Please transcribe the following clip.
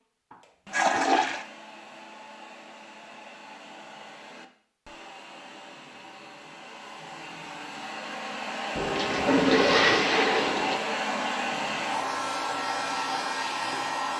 (no speech)